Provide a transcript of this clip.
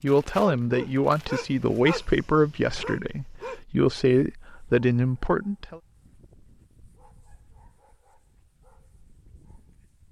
You will tell him that you want to see the waste paper of yesterday. You will say that an important